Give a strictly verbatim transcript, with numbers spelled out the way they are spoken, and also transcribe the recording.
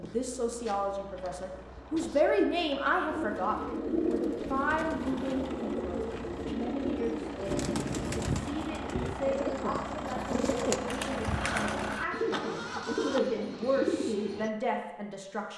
This sociology professor, whose very name I have forgotten, with five moving intros, many years later, succeeded in saying which would have been worse than death and destruction.